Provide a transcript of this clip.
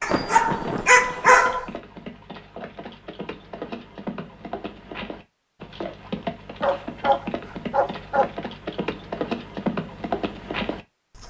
(no speech)